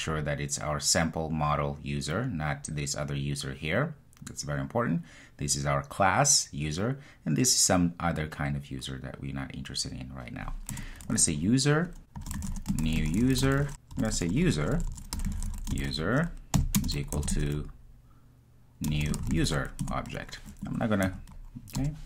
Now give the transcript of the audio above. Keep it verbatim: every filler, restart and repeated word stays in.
sure that it's our sample model user, not this other user here. That's very important. This is our class user, and this is some other kind of user that we're not interested in right now. I'm going to say user, new user. I'm going to say user, user is equal to new user object. I'm not going to, okay,